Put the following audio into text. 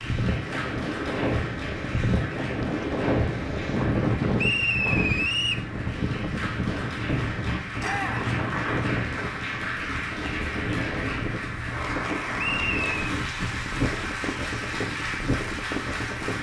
(no speech)